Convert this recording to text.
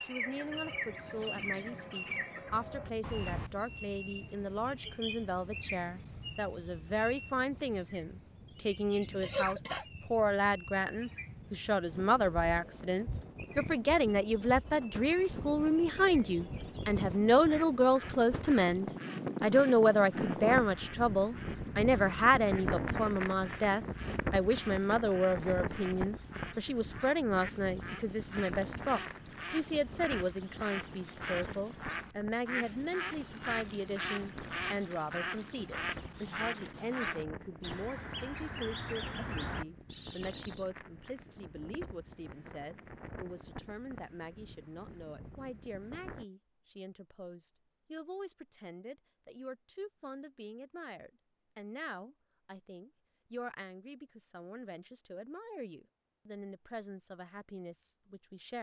She was kneeling on a footstool at Maggie's feet after placing that dark lady in the large crimson velvet chair. That was a very fine thing of him, taking into his house that poor lad Grattan, who shot his mother by accident. You're forgetting that you've left that dreary schoolroom behind you, and have no little girl's clothes to mend. I don't know whether I could bear much trouble. I never had any but poor Mamma's death. I wish my mother were of your opinion, for she was fretting last night because this is my best frock. Lucy had said he was inclined to be satirical, and Maggie had mentally supplied the addition, and rather conceded, and hardly anything could be more distinctly characteristic of Lucy than that she both implicitly believed what Stephen said, and was determined that Maggie should not know it. "Why, dear Maggie," she interposed, "you have always pretended that you are too fond of being admired, and now, I think, you are angry because someone ventures to admire you. Then in the presence of a happiness which we share,